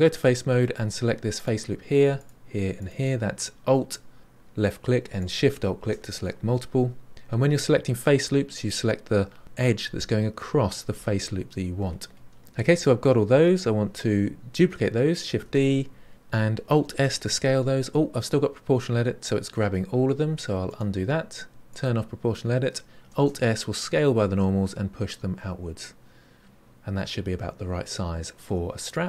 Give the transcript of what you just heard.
Go to face mode and select this face loop here, here and here. That's Alt, left click and Shift Alt click to select multiple. And when you're selecting face loops, you select the edge that's going across the face loop that you want. Okay, so I've got all those. I want to duplicate those, Shift D and Alt S to scale those. Oh, I've still got proportional edit, so it's grabbing all of them, so I'll undo that. Turn off proportional edit. Alt S will scale by the normals and push them outwards. And that should be about the right size for a strap.